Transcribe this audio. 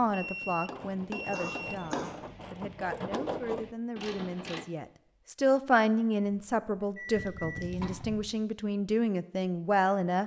on at the flock when the other should die, but had got no further than the rudiments as yet, still finding an insuperable difficulty in distinguishing between doing a thing well enough